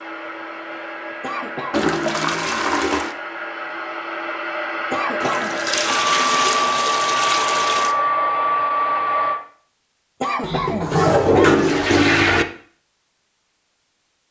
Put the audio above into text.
(no speech)